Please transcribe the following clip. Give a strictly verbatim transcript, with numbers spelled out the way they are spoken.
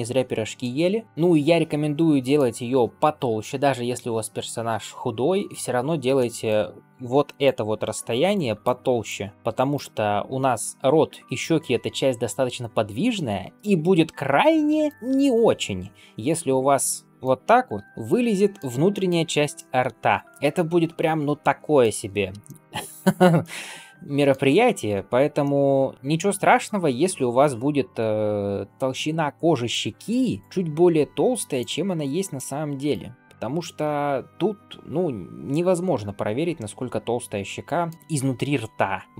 из рэпера ели. Ну и я рекомендую делать ее потолще, даже если у вас персонаж худой, все равно делайте вот это вот расстояние потолще, потому что у нас рот и щеки это часть достаточно подвижная и будет крайне не очень, если у вас вот так вот вылезет внутренняя часть рта. Это будет прям ну такое себе мероприятие, поэтому ничего страшного, если у вас будет э, толщина кожи щеки чуть более толстая, чем она есть на самом деле. Потому что тут, ну, невозможно проверить, насколько толстая щека изнутри рта.